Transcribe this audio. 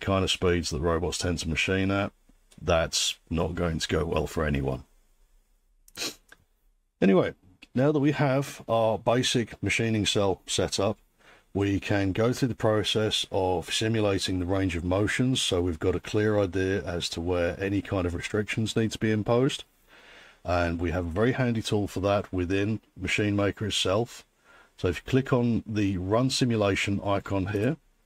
kind of speeds that robots tend to machine at, that's not going to go well for anyone. Anyway, now that we have our basic machining cell set up, we can go through the process of simulating the range of motions, so we've got a clear idea as to where any kind of restrictions need to be imposed. And we have a very handy tool for that within Machine Maker itself. So if you click on the Run Simulation icon here,